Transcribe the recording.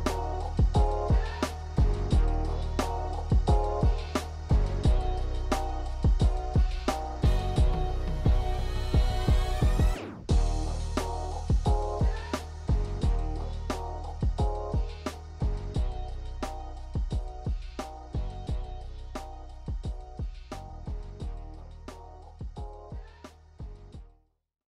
(no speech)